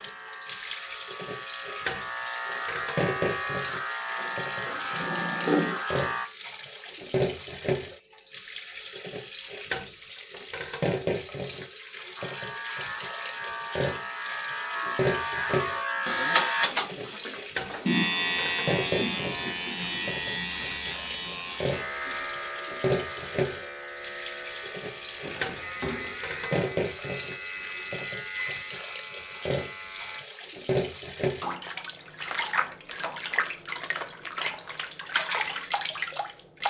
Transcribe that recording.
(no speech)